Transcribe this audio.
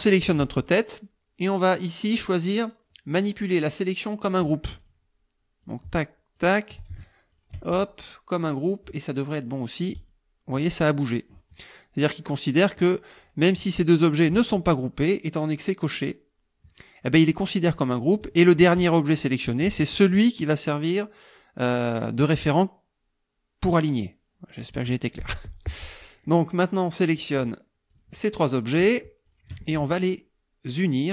sélectionne notre tête et on va ici choisir manipuler la sélection comme un groupe. Donc tac, tac, hop, comme un groupe, et ça devrait être bon aussi. Vous voyez, ça a bougé. C'est-à-dire qu'il considère que même si ces deux objets ne sont pas groupés, étant donné que c'est coché, eh bien, il les considère comme un groupe, et le dernier objet sélectionné, c'est celui qui va servir de référent pour aligner. J'espère que j'ai été clair. Donc maintenant on sélectionne ces trois objets, et on va les unir.